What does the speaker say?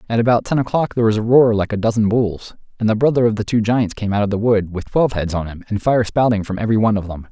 At about 10 o'clock there was a roar like a dozen bulls, and the brother of the 2 giants came out of the wood with 12 heads on him, and fire spouting from every one of them.